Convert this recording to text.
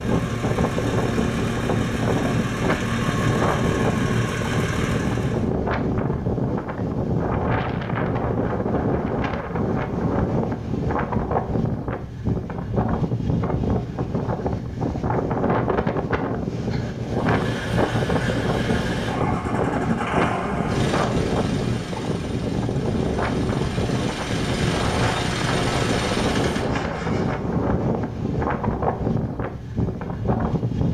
(no speech)